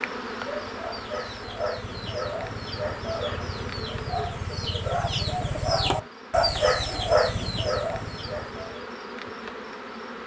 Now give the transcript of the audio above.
(no speech)